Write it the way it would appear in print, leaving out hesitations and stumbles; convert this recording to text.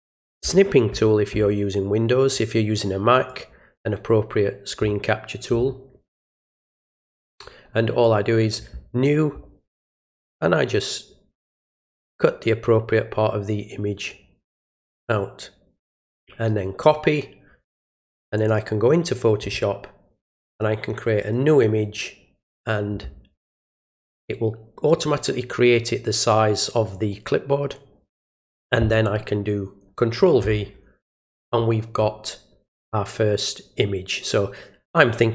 Snipping tool if you're using Windows. If you're using a Mac, an appropriate screen capture tool. And all I do is new, and I just cut the appropriate part of the image out, and then copy, and then I can go into Photoshop and I can create a new image, and it will automatically create it the size of the clipboard, and then I can do Control V and we've got our first image. So I'm thinking